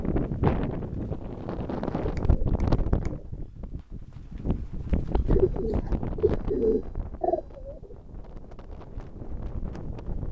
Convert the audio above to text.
(no speech)